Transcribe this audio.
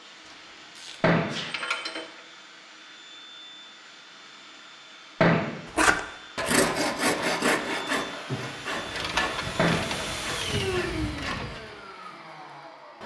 (no speech)